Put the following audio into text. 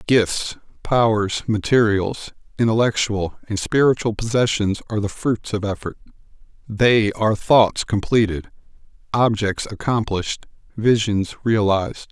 Gifts, powers, materials, intellectual, and spiritual possessions are the fruits of effort. They are thoughts completed, objects accomplished, visions realized.